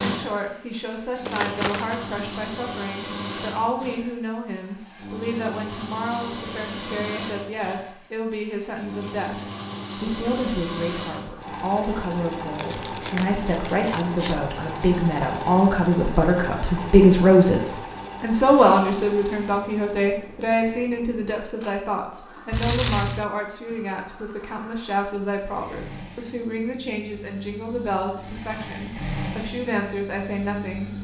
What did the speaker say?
In short, he shows such signs of a heart crushed by suffering that all we who know him believe that when tomorrow the Sagittarius says yes, it will be his sentence of death. We sailed into a great harbor, all the color of gold, and I stepped right out of the boat on a big meadow, all covered with buttercups as big as roses. And so well understood, returned Don Quixote, that I have seen into the depths of thy thoughts, and know the mark thou art shooting at with the countless shafts of thy proverbs. Those who ring the changes and jingle the bells to perfection. Of shrewd answers I say nothing,